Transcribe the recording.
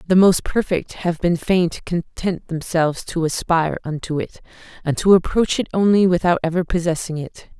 The most perfect have been fain to content themselves to aspire unto it, and to approach it only without ever possessing it.